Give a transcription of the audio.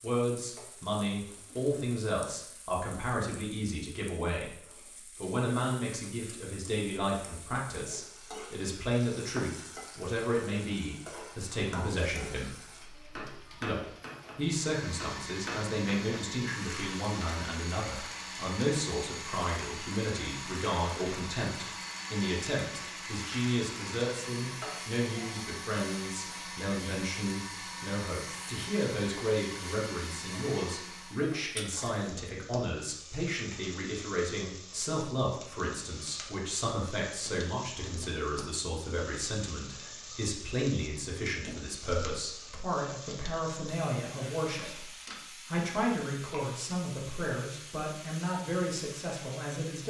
Words, money, all things else are comparatively easy to give away. But when a man makes a gift of his daily life and practice, it is plain that the truth, whatever it may be, has taken possession of him. Look, these circumstances, as they make no distinction between one man and another, are no source of pride or humility, regard or contempt. In the attempt, his genius deserts him, no news befriends, no invention, no hope. To hear those grave and reverend signors, rich in scientific honours, patiently reiterating self-love, for instance, which some affect so much to consider as the source of every sentiment, is plainly insufficient for this purpose. Part of the paraphernalia of worship. I try to record some of the prayers, but am not very successful, as it is